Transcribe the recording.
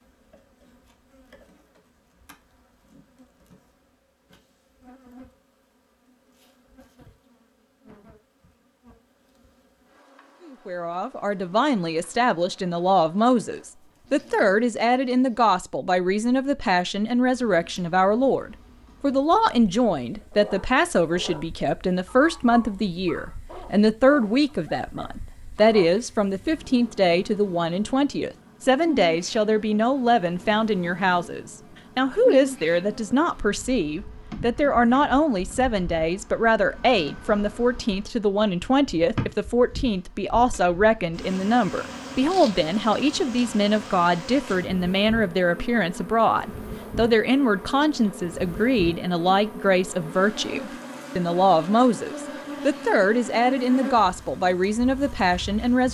Whereof are divinely established in the law of Moses. The third is added in the gospel by reason of the passion and resurrection of our Lord. For the law enjoined that the Passover should be kept in the first month of the year, and the 3rd week of that month, that is, from the 15th day to the 21st. 7 days shall there be no leaven found in your houses. Now who is there that does not perceive that there are not only 7 days, but rather 8, from the 14th to the 21st, if the 14th be also reckoned in the number? Behold then how each of these men of God differed in the manner of their appearance abroad, though their inward consciences agreed in a like grace of virtue, in the law of Moses. The third is added in the gospel by reason of the passion and resurrection